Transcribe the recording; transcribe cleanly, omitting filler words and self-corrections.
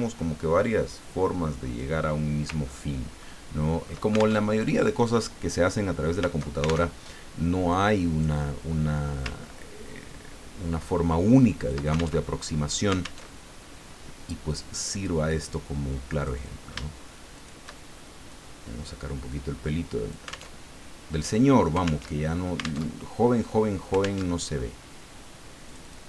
como que varias formas de llegar a un mismo fin, ¿no? Como en la mayoría de cosas que se hacen a través de la computadora, no hay una forma única, digamos, de aproximación, y pues sirva esto como un claro ejemplo, ¿no? Vamos a sacar un poquito el pelito del señor, vamos, que ya no, joven no se ve.